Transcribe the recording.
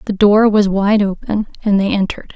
The door was wide open, and they entered.